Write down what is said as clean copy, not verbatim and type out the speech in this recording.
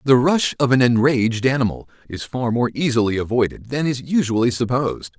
The rush of an enraged animal is far more easily avoided than is usually supposed.